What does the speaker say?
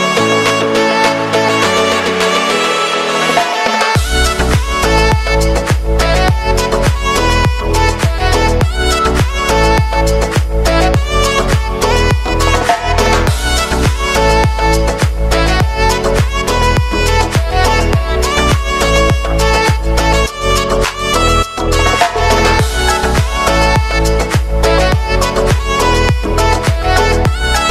(no speech)